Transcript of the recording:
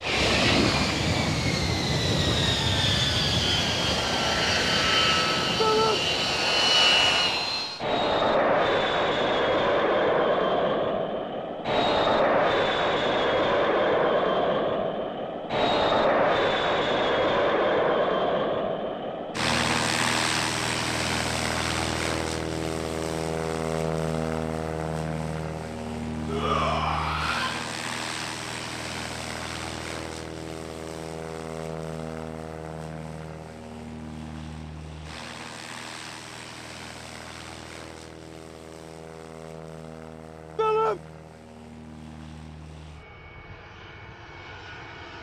(no speech)